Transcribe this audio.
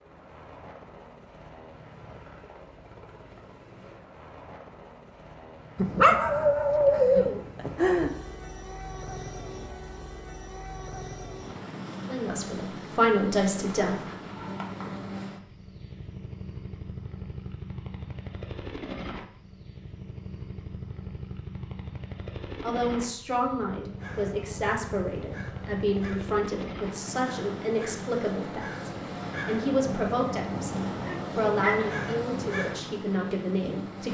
And that's for the final dose to death. Although his strong mind was exasperated at being confronted with such an inexplicable fact, and he was provoked at himself for allowing a feeling to which he could not give a name to